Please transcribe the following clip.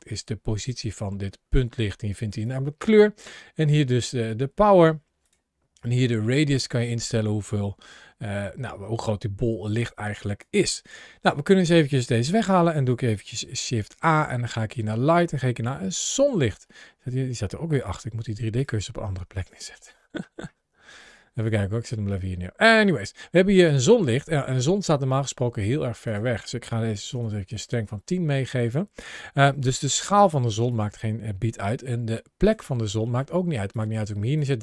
is de positie van dit puntlicht. En je vindt hier namelijk kleur. En hier dus de power. En hier de radius kan je instellen hoe groot die bol licht eigenlijk is. Nou, we kunnen eens eventjes deze weghalen. En doe ik eventjes Shift A. En dan ga ik hier naar Light. En ga ik naar zonlicht. Die staat er ook weer achter. Ik moet die 3D-cursor op een andere plek neerzetten. Even kijken hoor, ik zet hem even hier neer. Anyways, we hebben hier een zonlicht. En de zon staat normaal gesproken heel erg ver weg. Dus ik ga deze zon eens even een strength van 10 meegeven. Dus de schaal van de zon biedt uit. En de plek van de zon maakt ook niet uit. Het maakt niet uit of ik hem hier neerzet.